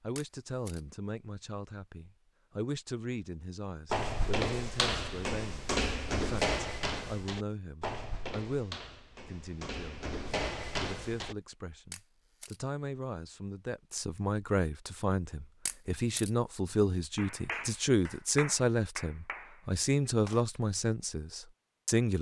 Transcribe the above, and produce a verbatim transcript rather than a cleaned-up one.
I wish to tell him to make my child happy. I wish to read in his eyes whether he intends to obey me. In fact, I will know him. I will, continued Gil, with a fearful expression, that I may rise from the depths of my grave to find him, if he should not fulfill his duty. It is true that since I left him, I seem to have lost my senses. Singular.